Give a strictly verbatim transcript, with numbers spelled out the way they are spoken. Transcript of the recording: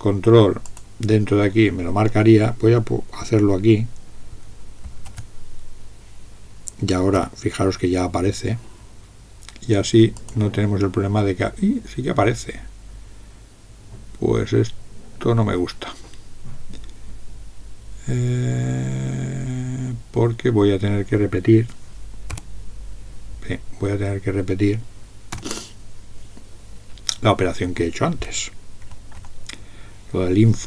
control dentro de aquí me lo marcaría. Voy a hacerlo aquí y ahora fijaros que ya aparece, y así no tenemos el problema de que ¡y! Sí que aparece. Pues esto no me gusta, eh, porque voy a tener que repetir sí, voy a tener que repetir la operación que he hecho antes, lo del info.